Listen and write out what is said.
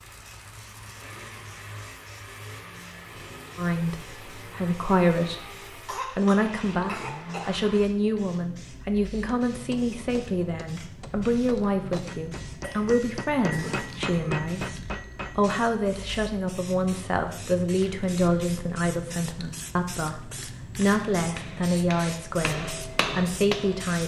I require it. And when I come back, I shall be a new woman, and you can come and see me safely then, and bring your wife with you, and we'll be friends, she and I. Oh, how this shutting up of oneself does lead to indulgence in idle sentiments, at that, not less than a yard square, and safely tied